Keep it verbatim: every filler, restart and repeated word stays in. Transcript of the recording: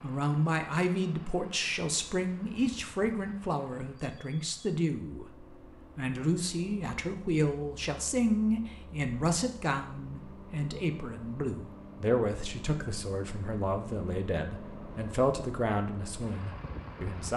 Around my ivied porch shall spring each fragrant flower that drinks the dew, and Lucy at her wheel shall sing in russet gown and apron blue. Therewith she took the sword from her love that lay dead, and fell to the ground in a swoon. To himself